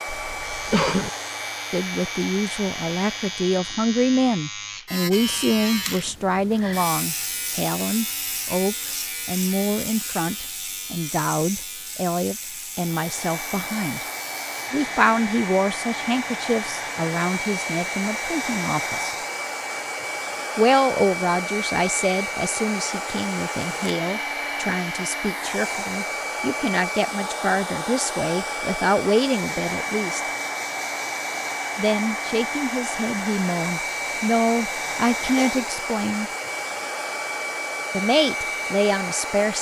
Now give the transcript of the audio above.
with the usual alacrity of hungry men, and we soon were striding along, Helen, Oakes, and Moore in front, and Dowd, Elliot, and myself behind. We found he wore such handkerchiefs around his neck in the printing office. "Well, Old Rogers," I said, as soon as he came within hail, trying to speak cheerfully, "you cannot get much farther this way without waiting a bit at least." Then, shaking his head, he moaned, "No, I can't explain." The mate lay on a spare